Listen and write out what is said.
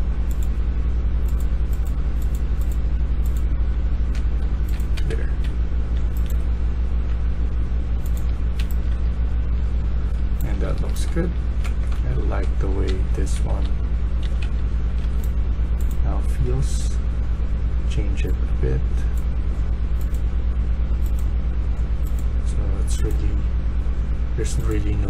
There. And that looks good. I like the way this one now feels. Change it a bit. So it's really, there's really no